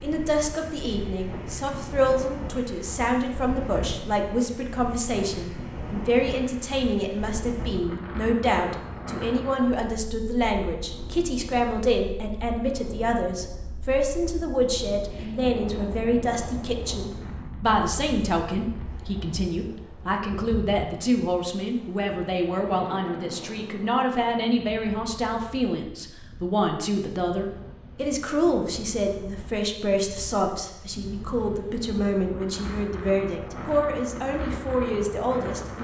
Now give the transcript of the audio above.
In the dusk of the evening, soft thrills and twitters sounded from the bush like whispered conversation, and very entertaining it must have been, no doubt, to any one who understood the language. Kitty scrambled in and admitted the others, first into the woodshed and then into a very dusty kitchen. "By the same token," he continued, "I conclude that the two horsemen, whoever they were while under this tree, could not have had any very hostile feelings, the one to the other." "It is cruel," she said, with a fresh burst of sobs, as she recalled the bitter moment when she heard the verdict. "Cora is only 4 years the oldest, and